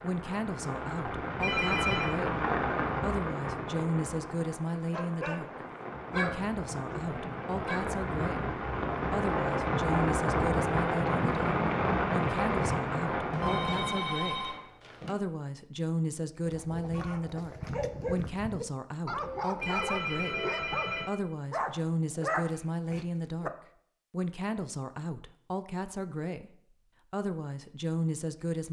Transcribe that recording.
When candles are out, all cats are gray. Otherwise, Joan is as good as my lady in the dark. When candles are out, all cats are gray. Otherwise, Joan is as good as my lady in the dark. When candles are out, all cats are gray. Otherwise, Joan is as good as my lady in the dark. When candles are out, all cats are gray. Otherwise, Joan is as good as my lady in the dark. When candles are out, all cats are gray. Otherwise, Joan is as good as